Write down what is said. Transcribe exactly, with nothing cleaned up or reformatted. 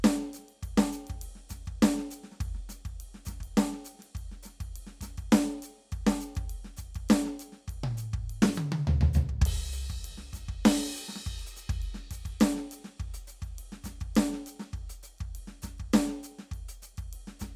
(no speech)